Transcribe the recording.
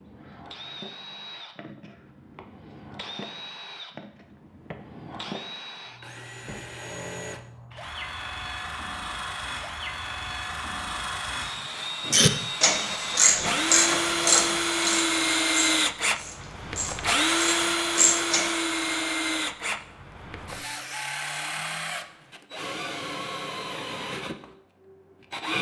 (no speech)